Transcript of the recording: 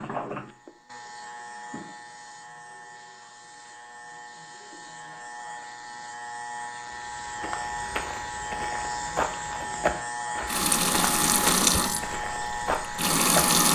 (no speech)